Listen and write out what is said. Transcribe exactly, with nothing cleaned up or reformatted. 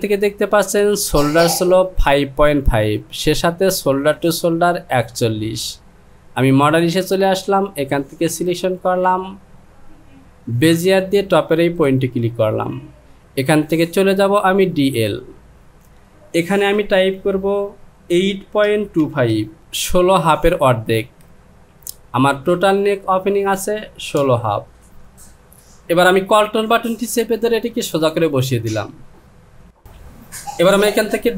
থেকে দেখতে পাচ্ছেন shoulder slope five point five, সে সাথে শোল্ডার টু শোল্ডার একচল্লিশ। আমি মডেল ইসে চলে আসলাম, এখান থেকে সিলেকশন করলাম, বেজিয়ার দিয়ে টপের এই পয়েন্টে ক্লিক করলাম। এখান থেকে চলে যাব আমি ডিএল, এখানে আমি টাইপ করব এইট পয়েন্ট টু ফাইভ, ষোলো হাফের অর্ধেক। আমার টোটাল নেক ওপেনিং আছে ষোলো হাফ। এবার আমি কন্ট্রোল বাটনটি চেপে ধরে এটিকে সোজা করে বসিয়ে দিলাম। এবার আমি এখান থেকে